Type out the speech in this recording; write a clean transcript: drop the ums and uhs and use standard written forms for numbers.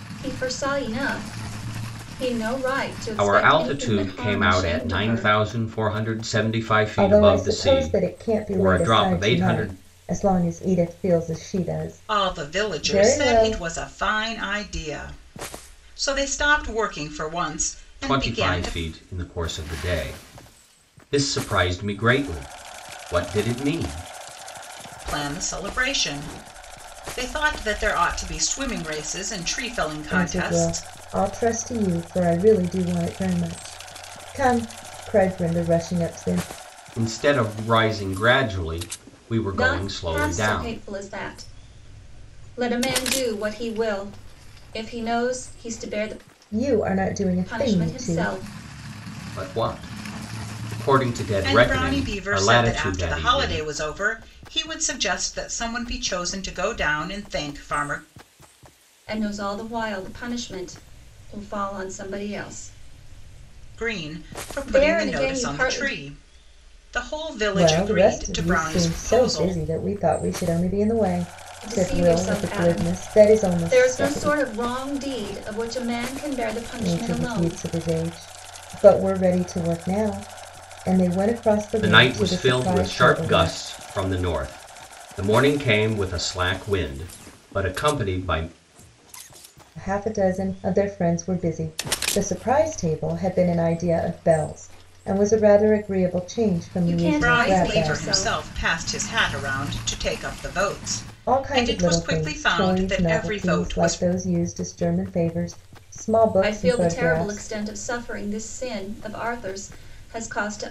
He foresaw enough. He no right to Our altitude came out at 9,475 feet above the sea, that it can't be for a drop of 800. As long as Edith feels as she does. All the villagers said it was a fine idea. So they stopped working for once and 25 feet in the course of the day. This surprised me greatly. What did it mean? Plan the celebration. They thought that there ought to be swimming races and tree-felling contests. I'll trust to you, for I really do want it very much. Come, cried Brenda, rushing up to them. Instead of rising gradually, we were going slowly down. So hateful as that. Let a man do what he will. If he knows he's to bear the You are not doing a punishment himself. But what? According to Dead Reckoning, Brownie Beaver said that after the holiday was over, he would suggest that someone be chosen to go down and thank Farmer. And knows all the while the punishment will fall on somebody else. Green for putting the notice on the tree. The whole village agreed to Brownie's proposal. So busy that we thought we should only be in the way. Said Will with the glibness. That is almost There is no sort of wrong deed of which a man can bear the punishment alone. Of his age. But we're ready to work now. And they went across the night was filled with sharp gusts from the north. The morning came with a slack wind, but accompanied by half a dozen of their friends were busy. The surprise table had been an idea of Belle's, and was a rather agreeable change from the usual Brownie Beaver himself passed his hat around to take up the votes. All kinds of little things, toys, that every vote was like those used as German favors, small books and photographs. I feel the terrible extent of suffering this sin of Arthur's has caused to